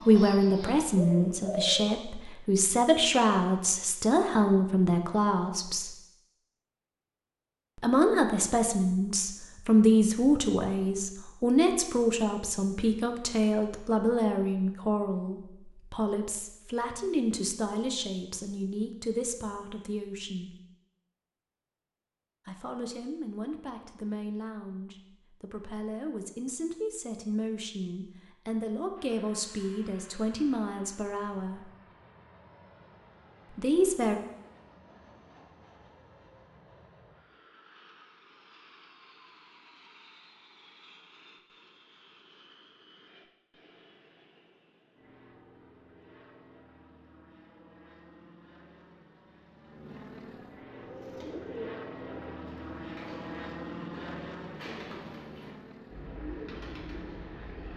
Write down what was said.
We were in the presence of a ship whose severed shrouds still hung from their clasps. Among other specimens from these waterways, our nets brought up some peacock-tailed flabellarian coral, polyps flattened into stylish shapes and unique to this part of the ocean. I followed him and went back to the main lounge. The propeller was instantly set in motion, and the log gave our speed as 20 miles per hour. These were